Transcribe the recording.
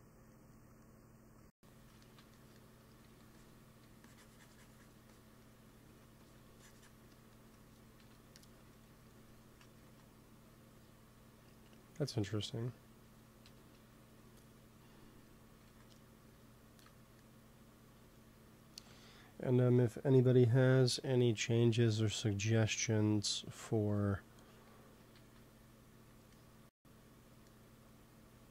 That's interesting. And if anybody has any changes or suggestions for